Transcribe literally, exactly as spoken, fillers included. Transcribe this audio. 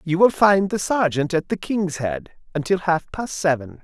You will find the sergeant at the King's Head until half past seven.